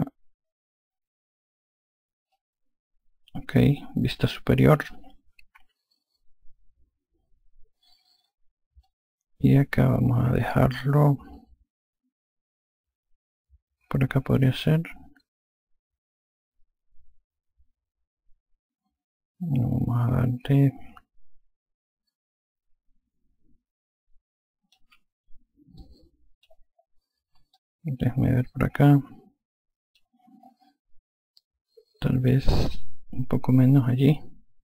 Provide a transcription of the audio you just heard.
Ok, vista superior. Y acá vamos a dejarlo. Por acá podría ser. Vamos a darle. Déjame ver por acá. Tal vez un poco menos allí.